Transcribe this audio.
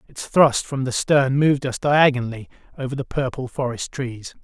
Its thrust from the stern moved us diagonally over the purple forest trees.